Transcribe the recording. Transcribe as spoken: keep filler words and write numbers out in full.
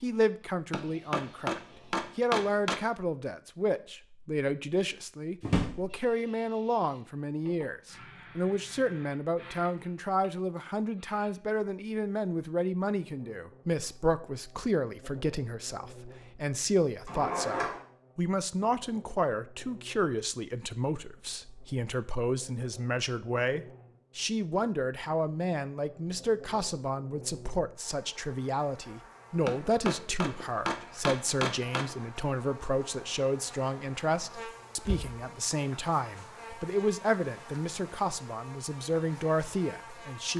he lived comfortably on credit. He had a large capital of debts, which, laid out judiciously, will carry a man along for many years, and in which certain men about town contrive to live a hundred times better than even men with ready money can do. Miss Brooke was clearly forgetting herself, and Celia thought so. "We must not inquire too curiously into motives," he interposed in his measured way. She wondered how a man like Mister Casaubon would support such triviality. "No, that is too hard," said Sir James in a tone of reproach that showed strong interest, speaking at the same time. But it was evident that Mister Casaubon was observing Dorothea, and she